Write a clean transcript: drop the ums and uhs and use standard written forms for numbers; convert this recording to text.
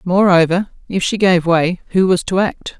Moreover, if she gave way, who was to act?